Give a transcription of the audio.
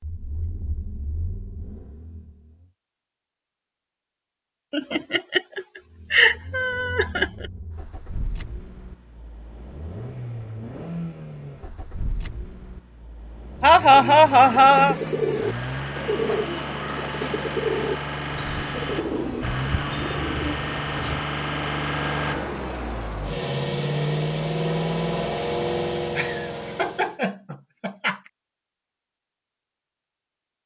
Ha ha ha ha ha.